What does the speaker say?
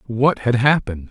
What had happened?